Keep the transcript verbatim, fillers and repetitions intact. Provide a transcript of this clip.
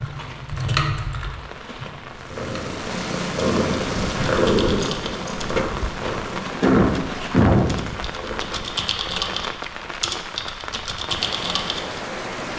(no speech)